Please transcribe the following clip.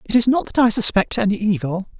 It is not that I suspect any evil.